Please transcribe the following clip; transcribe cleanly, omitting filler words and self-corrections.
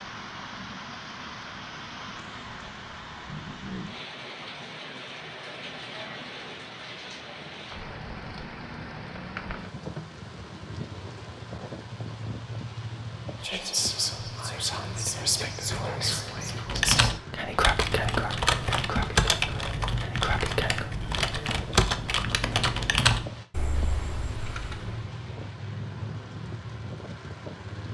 Kenny Crockett.